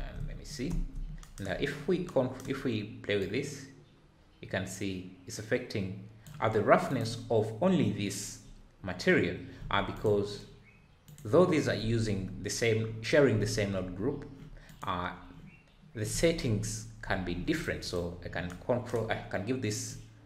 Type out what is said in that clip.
let me see. Now if we play with this, you can see it's affecting the roughness of only this material, because though these are sharing the same node group, the settings can be different. So I can give this